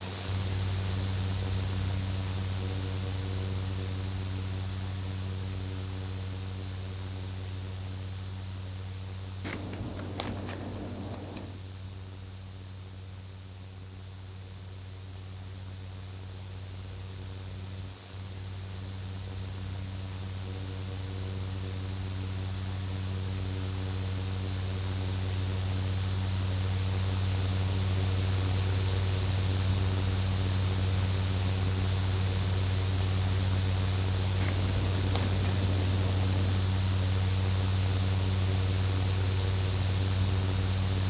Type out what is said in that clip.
(no speech)